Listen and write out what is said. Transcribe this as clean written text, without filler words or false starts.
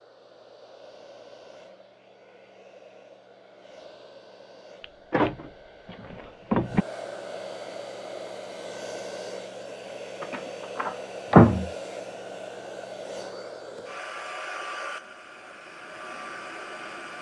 (no speech)